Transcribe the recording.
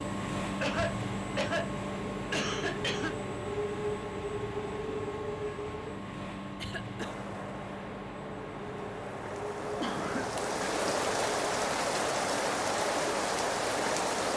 (no speech)